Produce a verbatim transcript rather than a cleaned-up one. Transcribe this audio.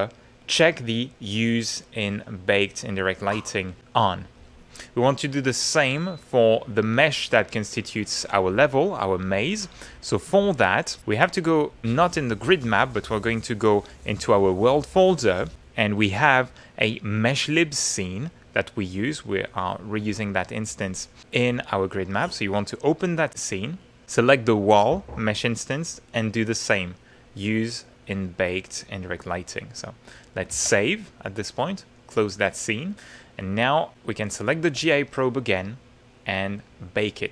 check the use in baked indirect lighting on. We want to do the same for the mesh that constitutes our level, our maze. So for that, we have to go not in the grid map, but we're going to go into our world folder, and we have a meshlib scene that we use. We are reusing that instance in our grid map. So you want to open that scene, select the wall mesh instance, and do the same. Use in baked indirect lighting. So let's save at this point, close that scene. And now we can select the G I probe again and bake it.